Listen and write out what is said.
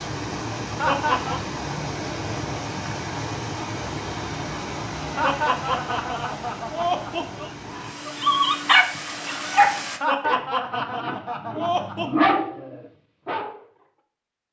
(no speech)